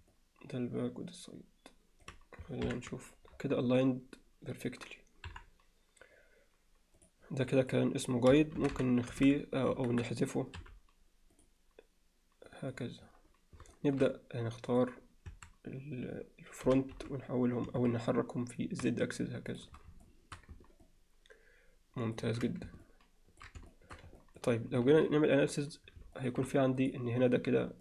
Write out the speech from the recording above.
ده الباك وده السايد. خلينا نشوف كده aligned perfectly. ده كده كان اسمه جايد، ممكن نخفيه او نحذفه هكذا. نبدأ نختار الفرونت ونحولهم او نحركهم في الزد اكسس هكذا. ممتاز جدا. طيب لو جينا نعمل اناليسيز هيكون في عندي ان هنا ده كده